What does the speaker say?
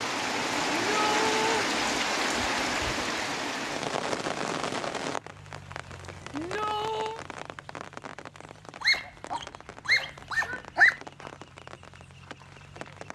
(no speech)